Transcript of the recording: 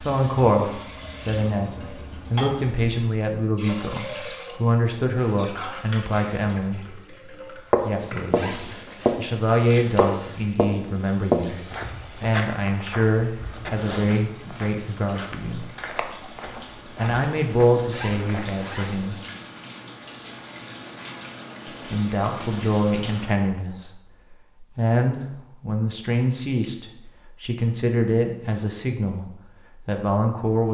"So ancora," said Annette, and looked impatiently at Ludovico, who understood her look, and replied to Emily, "Yes, lady, the Chevalier does indeed remember you, and, I am sure, has a very great regard for you, and I made bold to say you had for him undoubtful joy and tenderness." And, when the strain ceased, she considered it as a signal that Valancourt